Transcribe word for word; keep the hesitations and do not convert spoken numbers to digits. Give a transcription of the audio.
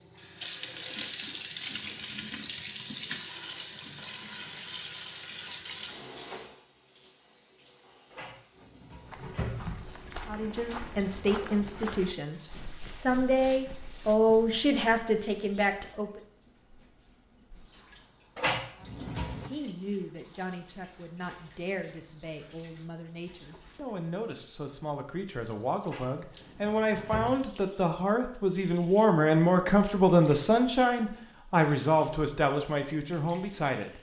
Cottages and state institutions. Someday, oh, she'd have to take him back to open. He knew that Johnny Chuck would not dare disobey old Mother Nature. No one noticed so small a creature as a wogglebug, and when I found that the hearth was even warmer and more comfortable than the sunshine, I resolved to establish my future home beside it.